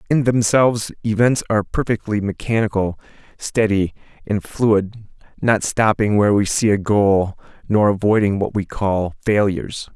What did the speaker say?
In themselves, events are perfectly mechanical, steady, and fluid, not stopping where we see a goal, nor avoiding what we call failures.